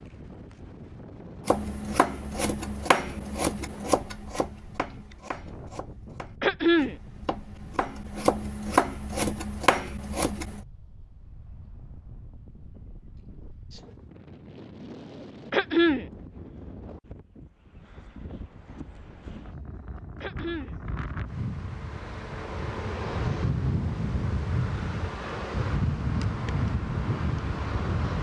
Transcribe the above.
(no speech)